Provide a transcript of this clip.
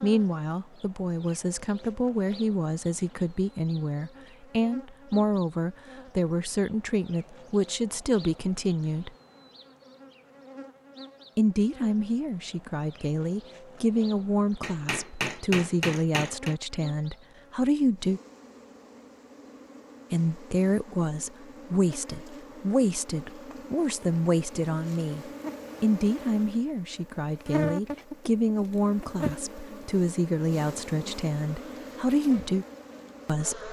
Meanwhile, the boy was as comfortable where he was as he could be anywhere, and, moreover, there were certain treatments which should still be continued. "Indeed, I'm here," she cried gaily, giving a warm clasp to his eagerly outstretched hand. "How do you do?" And there it was, wasted, worse than wasted on me. "Indeed, I'm here," she cried gaily, giving a warm clasp to his eagerly outstretched hand. "How do you do?" Was